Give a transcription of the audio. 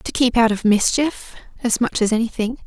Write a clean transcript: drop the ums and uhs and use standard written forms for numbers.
To keep out of mischief, as much as anything.